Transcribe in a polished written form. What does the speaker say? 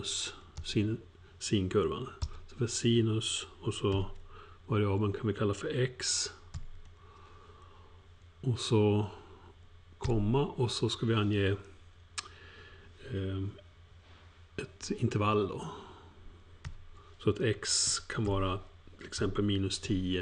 sinkurvan. Så för sinus och så variabeln kan vi kalla för x. Och så komma och så ska vi ange ett intervall då. Så att x kan vara till exempel -10